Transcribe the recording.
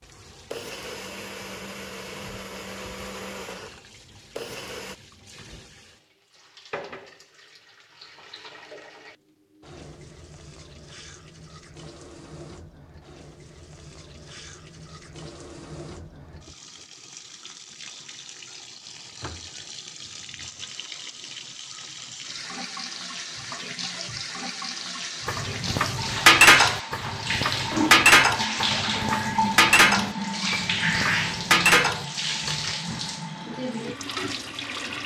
(no speech)